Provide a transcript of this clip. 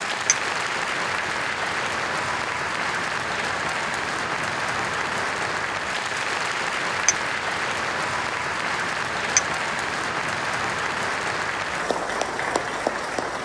(no speech)